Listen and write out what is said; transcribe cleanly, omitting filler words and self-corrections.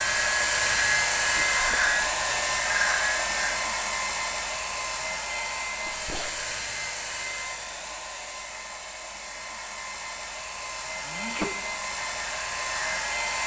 (no speech)